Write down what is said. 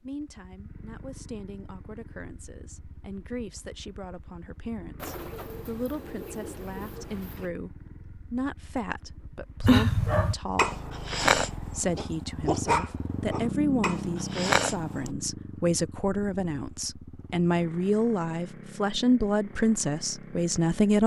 Meantime, notwithstanding awkward occurrences and griefs that she brought upon her parents, the little princess laughed and grew, not fat, but plump and tall. Said he to himself that every one of these gold sovereigns weighs 1/4 of an ounce, and my real live flesh and blood princess weighs nothing at all.